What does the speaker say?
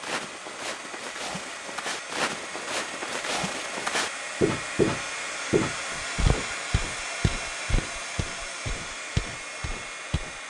(no speech)